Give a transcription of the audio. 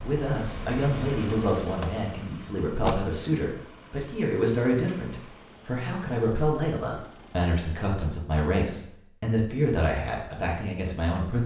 With us, a young lady who loves one man can easily repel another suitor, but here it was very different. For how could I repel Layla? Manners and customs of my race, and the fear that I had of acting against my own principles.